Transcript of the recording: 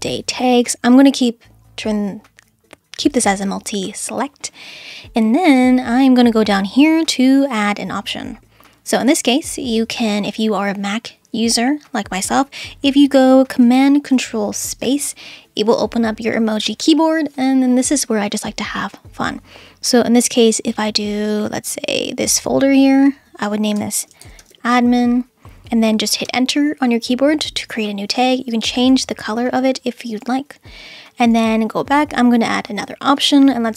day tags. I'm going to keep this as a multi-select, and then I'm going to go down here to add an option. So in this case, you can, if you are a Mac user like myself, if you go Command Control Space, it will open up your emoji keyboard, and then this is where I just like to have fun. So in this case, if I do, let's say this folder here, I would name this admin, and then just hit enter on your keyboard to create a new tag. You can change the color of it if you'd like, and then go back. I'm going to add another option, and let's